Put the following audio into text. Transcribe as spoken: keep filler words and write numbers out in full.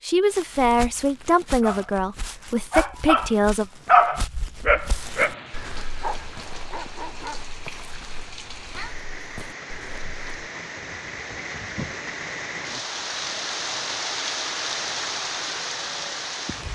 She was a fair, sweet dumpling of a girl, with thick pigtails of...